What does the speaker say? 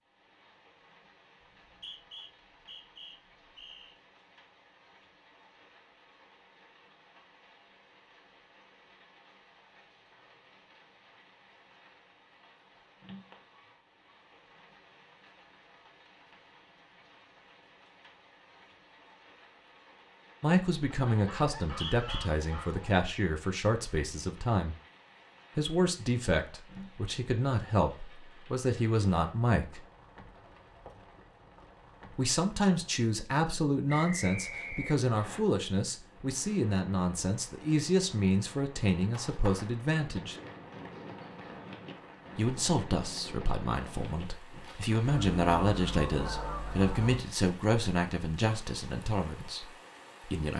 Mike was becoming accustomed to deputizing for the cashier for short spaces of time. His worst defect, which he could not help, was that he was not Mike. We sometimes choose absolute nonsense because in our foolishness we see in that nonsense the easiest means for attaining a supposed advantage. "You insult us," replied my informant, "if you imagine that our legislators could have committed so gross an act of injustice and intolerance. In the